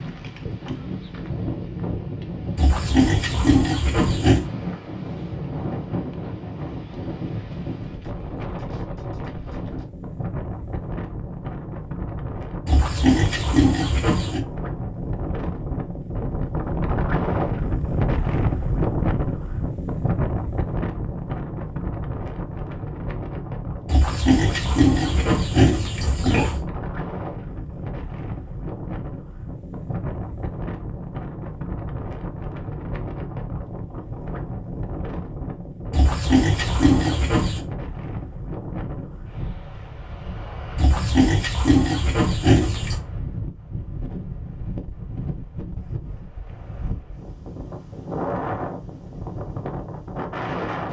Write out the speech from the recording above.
(no speech)